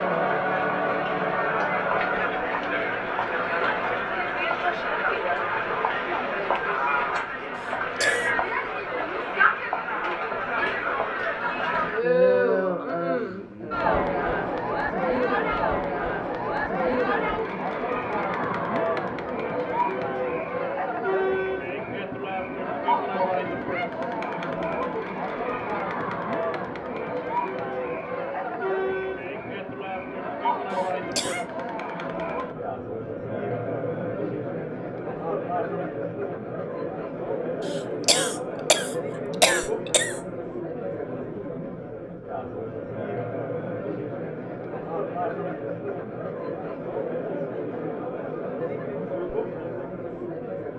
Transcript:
(no speech)